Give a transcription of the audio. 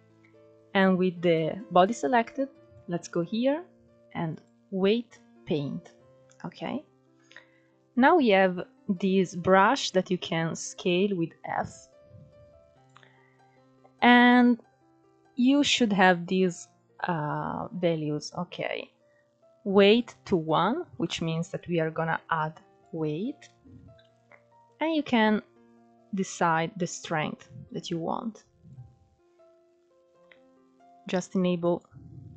And with the body selected, let's go here and weight paint. Okay. Now we have this brush that you can scale with F. And you should have these values. Okay. Weight to 1, which means that we are gonna add weight. And you can decide the strength that you want. Just enable